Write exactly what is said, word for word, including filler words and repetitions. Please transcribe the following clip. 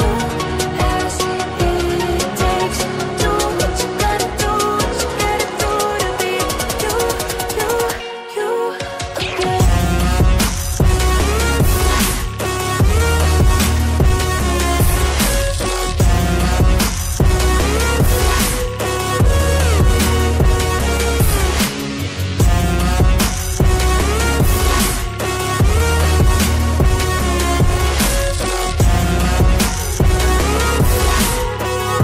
(no speech)